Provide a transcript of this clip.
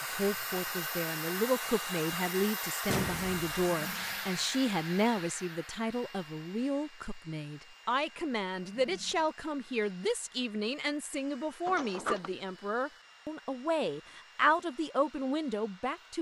The whole court was there, and the little cookmaid had leave to stand behind the door, and she had now received the title of a real cookmaid. "I command that it shall come here this evening and sing before me," said the emperor. Away, out of the open window, back to